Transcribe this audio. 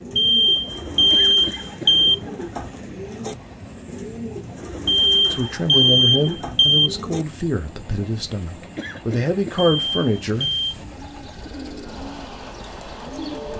were trembling under him, and there was cold fear at the pit of his stomach. With the heavy carved furniture